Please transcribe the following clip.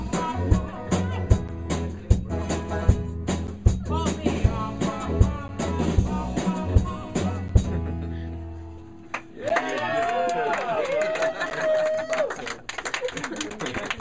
(no speech)